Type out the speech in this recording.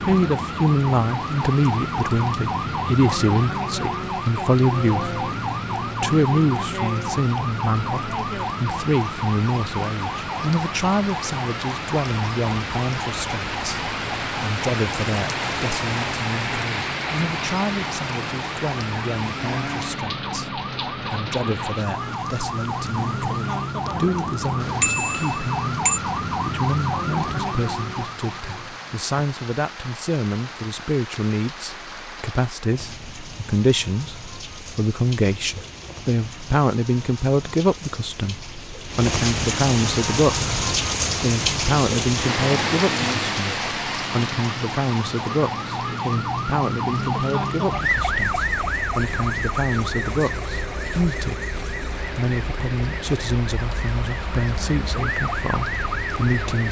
period of human life intermediate between the initial infancy and folly of youth, 2 removes from sin of manhood, and 3 from remorse of age. One of a tribe of savages dwelling beyond parental straits, and dreaded for their desolating invasion. One of a tribe of savages dwelling beyond parental straits, and dreaded for their desolating incursion, duly desirous of keeping which momentous person is to obtain the science of adapting sermon for the spiritual needs, capacities, or conditions of the congregation. They have apparently been compelled to give up the custom on account of the foulness of the book. They have apparently been compelled to give up the custom on account of the foulness of the books. They have apparently been compelled to give up the custom on account of the foulness of the books. Unity. Many of the prominent citizens of Athens occupying seats in the platform, the meetings